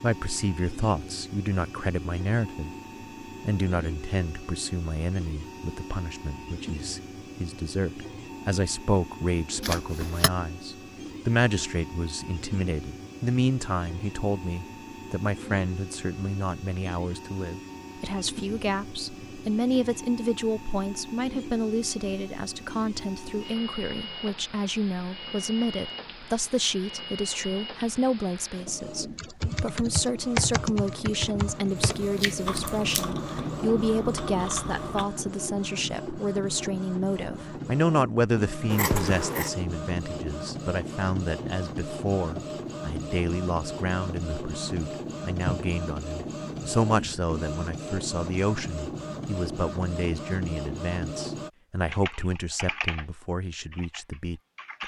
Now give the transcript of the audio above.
I perceive your thoughts. You do not credit my narrative, and do not intend to pursue my enemy with the punishment which is his desert." As I spoke, rage sparkled in my eyes. The magistrate was intimidated. In the meantime, he told me that my friend had certainly not many hours to live. "It has few gaps, and many of its individual points might have been elucidated as to content through inquiry, which, as you know, was omitted. Thus the sheet, it is true, has no blank spaces, but from certain circumlocutions and obscurities of expression, you will be able to guess that thoughts of the censorship were the restraining motive." I know not whether the fiend possessed the same advantages, but I found that, as before, I had daily lost ground in the pursuit. I now gained on him, so much so that when I first saw the ocean, he was but 1 day's journey in advance, and I hoped to intercept him before he should reach the beach.